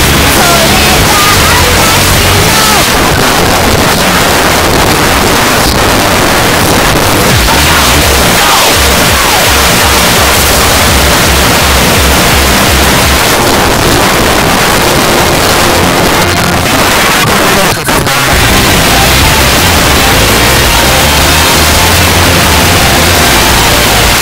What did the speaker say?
(no speech)